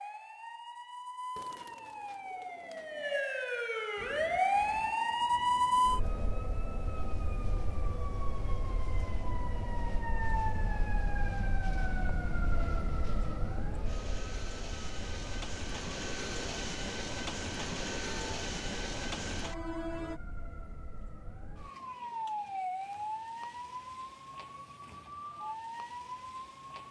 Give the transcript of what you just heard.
(no speech)